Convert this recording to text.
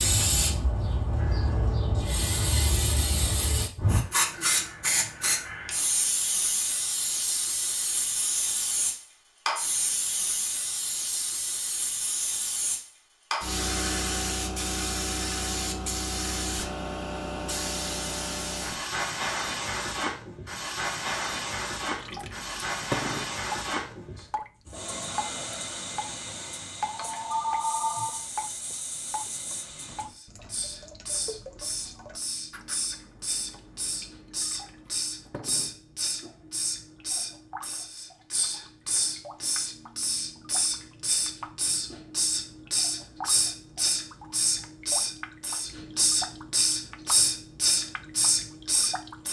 (no speech)